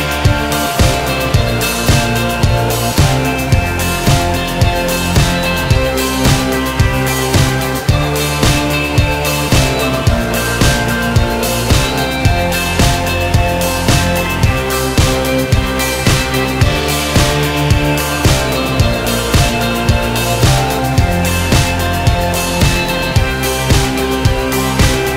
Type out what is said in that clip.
(no speech)